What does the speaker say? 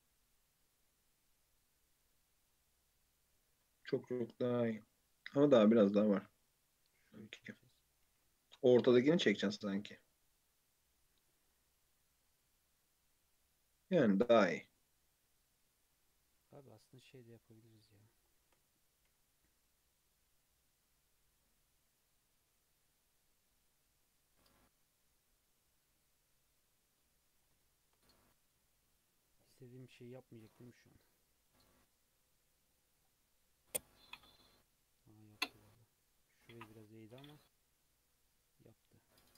Çok daha iyi. Ama daha biraz daha var. Ortadakini çekeceksin sanki. Yani daha iyi. Abi aslında şey de yapabiliriz ya. İstediğim şeyi yapmayacak değil mi şu an? Yaptı valla. Şurayı biraz eğdi ama yaptı.